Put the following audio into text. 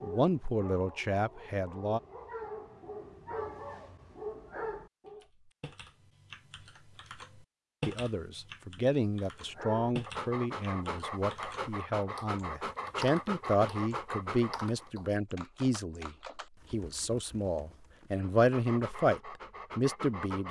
One poor little chap had lost. The others, forgetting that the strong curly end was what he held on with. Champy thought he could beat Mr. Bantam easily. He was so small, and invited him to fight. Mr. B